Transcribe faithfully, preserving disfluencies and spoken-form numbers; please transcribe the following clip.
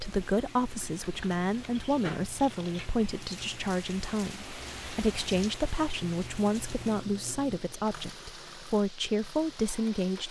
to the good offices which man and woman are severally appointed to discharge in time, and exchange the passion which once could not lose sight of its object for a cheerful, disengaged